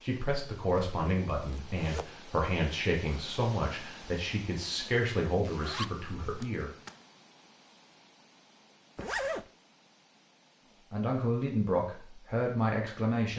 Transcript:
She pressed the corresponding button, and, her hands shaking so much that she could scarcely hold the receiver to her ear. And Uncle Liedenbrock heard my exclamation.